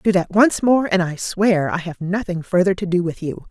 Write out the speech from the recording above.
Do that once more, and I swear I have nothing further to do with you.